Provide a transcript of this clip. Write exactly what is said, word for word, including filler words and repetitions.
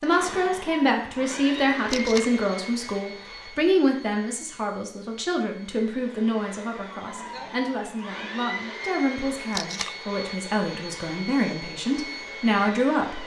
The Musgroves came back to receive their happy boys and girls from school, bringing with them Missus Harbell's little children to improve the noise of Uppercross and to lessen that of London. Dalrymple's carriage, for which Miss Elliot was growing very impatient, now drew up,